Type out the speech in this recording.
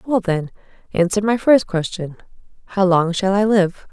Well then, answer my first question. How long shall I live?